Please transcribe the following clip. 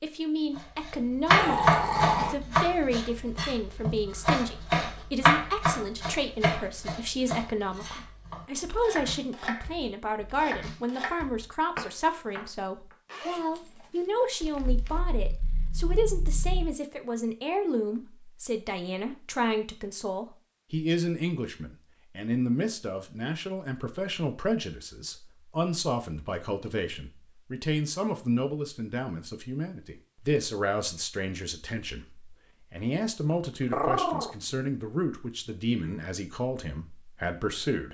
If you mean economical, it's a very different thing from being stingy. It is an excellent trait in a person if she is economical. I suppose I shouldn't complain about a garden when the farmer's crops are suffering so. Well, you know she only bought it, so it isn't the same as if it was an heirloom, said Diana, trying to console. He is an Englishman, and in the midst of national and professional prejudices, unsoftened by cultivation, retains some of the noblest endowments of humanity. This aroused the stranger's attention, and he asked a multitude of questions concerning the route which the demon, as he called him, had pursued.